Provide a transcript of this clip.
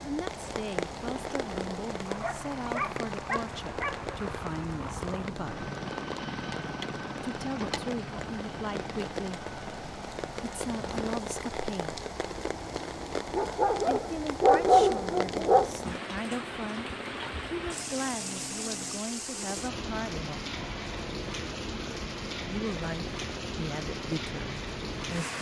The next day, Buster and Bumblebee set out for the orchard to find Miss Ladybug. To tell the truth, he replied quickly, "It's a love's cupcake." And feeling quite sure that it was some kind of fun, he was glad that he was going to have a party. "You were right," he added bitterly, as